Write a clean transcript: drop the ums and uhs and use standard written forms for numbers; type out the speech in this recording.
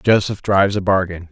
Joseph drives a bargain.